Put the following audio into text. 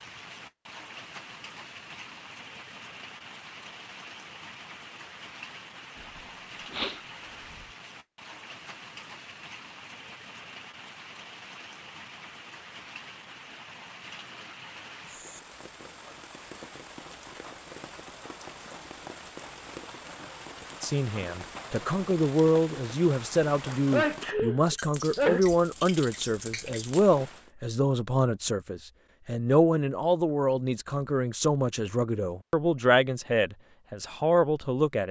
Scene hand. To conquer the world as you have set out to do, you must conquer everyone under its surface as well as those upon its surface, and no one in all the world needs conquering so much as Ruggedo. Horrible dragon's head, as horrible to look at